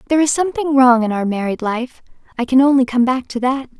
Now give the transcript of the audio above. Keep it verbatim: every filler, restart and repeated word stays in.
There is something wrong in our married life. I can only come back to that.